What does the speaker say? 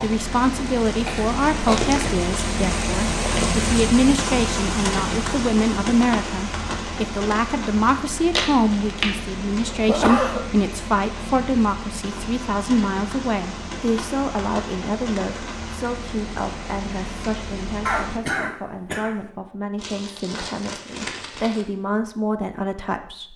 The responsibility for our protest is, therefore, with the administration and not with the women of America. If the lack of democracy at home weakens the administration in its fight for democracy 3,000 miles away. He is so alive in Edinburgh, so keen of and has such intense capacity for enjoyment of many things simultaneously, that he demands more than other types.